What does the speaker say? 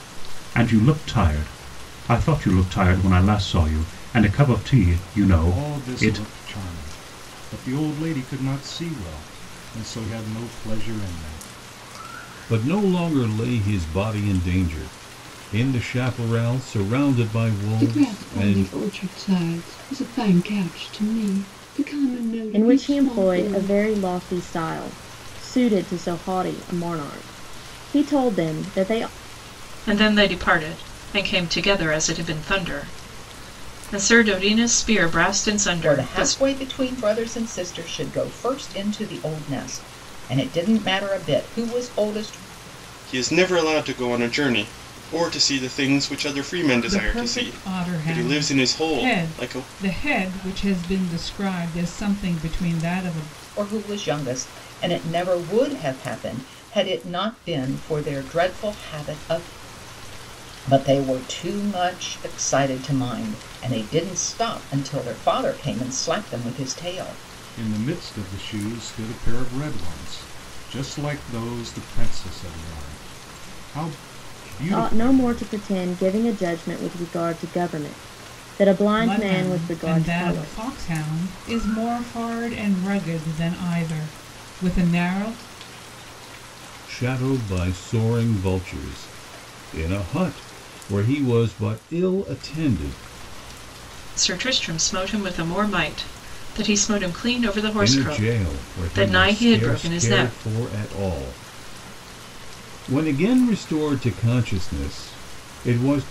And you look tired. I thought you looked tired when I last saw you, and a cup of tea, you know. All this looked charming, but the old lady could not see well, and so had no pleasure in that. But no longer lay his body in danger. In the chaparral, surrounded by wolves, the grass on the orchard sides was a fine couch to me, the common note in which he employed a very lofty style, suited to so haughty a monarch. He told them that they... And then they departed, and came together as it had been thunder. And Sir Dodina's spear brast in sunder. For the halfway between brothers and sisters should go first into the old nest, and it didn't matter a bit who was oldest. He is never allowed to go on a journey, or to see the things which other freemen desire to see. But he lives in his hole, like a... The head, which has been described as something between that of a... Or who was youngest, and it never would have happened had it not been for their dreadful habit of... But they were too much excited to mind, and they didn't stop until their father came and slapped them with his tail. In the midst of the shoes stood a pair of red ones, just like those the princess had worn. How beautiful! Ought no more to pretend giving a judgment with regard to government, that a blind man with regard to color. And that foxhound is more hard and rugged than either, with a narrow... Shadowed by soaring vultures, in a hut where he was but ill attended. Sir Tristram smote him with a more might, that he smote him clean over the horse-crook, that nigh he had broken his neck. For at all. When again restored to consciousness, it was